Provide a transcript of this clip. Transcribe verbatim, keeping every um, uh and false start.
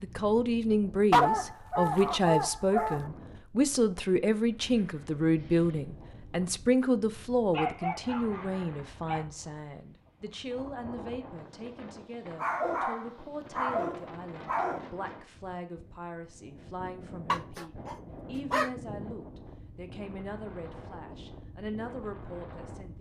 The cold evening breeze, of which I have spoken, whistled through every chink of the rude building, and sprinkled the floor with a continual rain of fine sand. The chill and the vapour taken together told a poor tale of the island, a black flag of piracy flying from her peak. Even as I looked, there came another red flash, and another report that sent